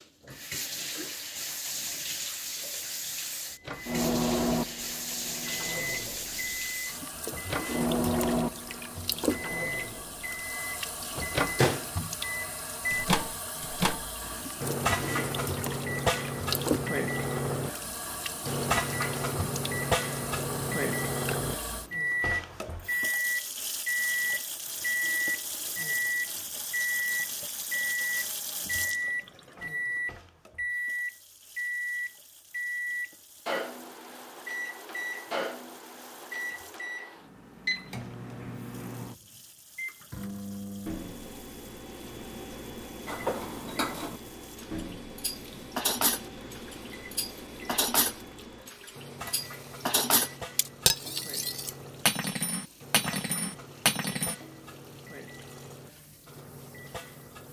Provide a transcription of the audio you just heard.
(no speech)